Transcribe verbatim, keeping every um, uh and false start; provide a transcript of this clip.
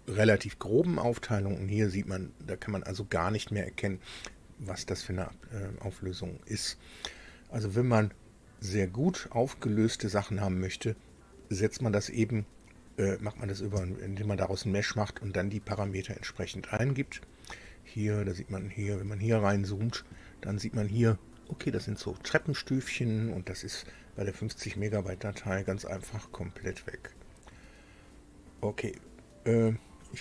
relativ groben Aufteilung. Und hier sieht man, da kann man also gar nicht mehr erkennen, was das für eine äh, Auflösung ist. Also wenn man sehr gut aufgelöste Sachen haben möchte, setzt man das eben, äh, macht man das über, indem man daraus ein Mesh macht und dann die Parameter entsprechend eingibt. Hier, da sieht man hier, wenn man hier reinzoomt, dann sieht man hier, okay, das sind so Treppenstüfchen und das ist bei der fünfzig Megabyte Datei ganz einfach komplett weg. Okay, äh, ich